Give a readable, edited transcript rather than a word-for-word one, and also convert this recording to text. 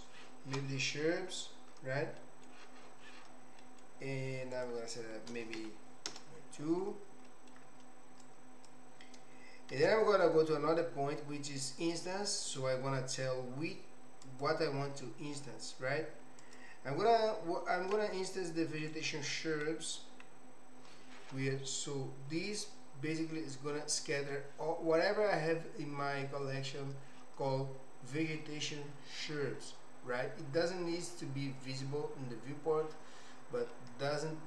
maybe these shirts, right? And I'm gonna set up maybe 2. And then I'm gonna go to another point, which is instance. So I wanna tell what I want to instance, right? I'm gonna instance the vegetation shrubs. So this basically is gonna scatter whatever I have in my collection called vegetation shrubs, right? It doesn't need to be visible in the viewport, but doesn't